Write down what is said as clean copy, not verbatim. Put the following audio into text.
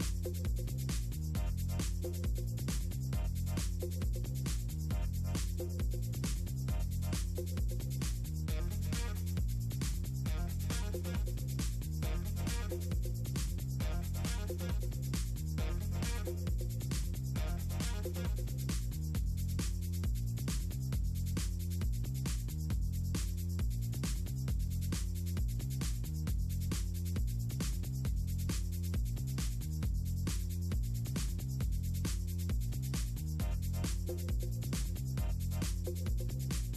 (no speech)